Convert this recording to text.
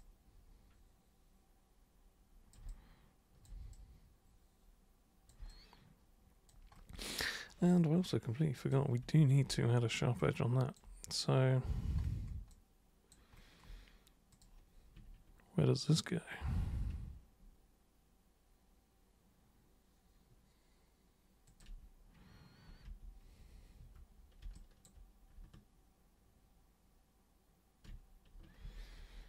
And I also completely forgot we do need to add a sharp edge on that. So where does this go?